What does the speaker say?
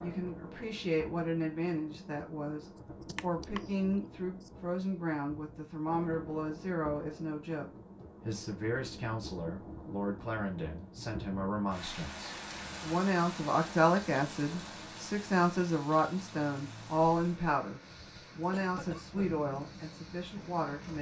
you can appreciate what an advantage that was, for picking through frozen ground with the thermometer below zero is no joke. His severest counselor, Lord Clarendon, sent him a remonstrance. 1 ounce of oxalic acid, 6 ounces of rotten stone, all in powder, 1 ounce of sweet oil, and sufficient water to make